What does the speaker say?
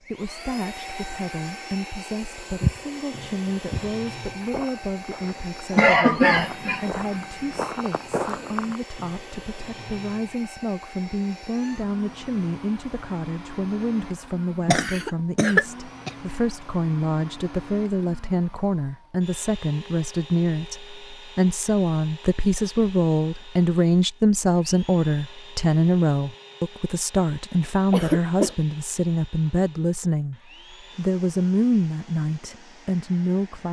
It was thatched with heather and possessed but a single chimney that rose but little above the apex of the roof, and had 2 slates set on the top to protect the rising smoke from being blown down the chimney into the cottage when the wind was from the west or from the east. The first coin lodged at the further left-hand corner, and the second rested near it. And so on, the pieces were rolled, and arranged themselves in order, 10 in a row. Woke with a start, and found that her husband was sitting up in bed listening. There was a moon that night, and no cloud.